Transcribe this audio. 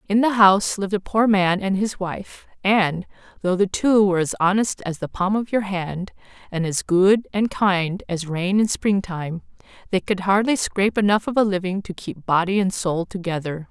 In the house lived a poor man and his wife, and, though the two were as honest as the palm of your hand, and as good and kind as rain in springtime, they could hardly scrape enough of a living to keep body and soul together.